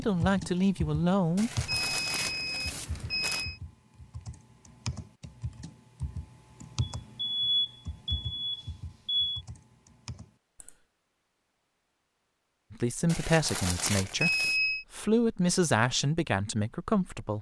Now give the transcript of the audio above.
Don't like to leave you alone. Sympathetic in its nature, fluid Mrs. Ashen began to make her comfortable.